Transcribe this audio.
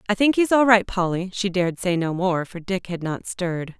"I think he's all right, Polly." She dared say no more, for Dick had not stirred.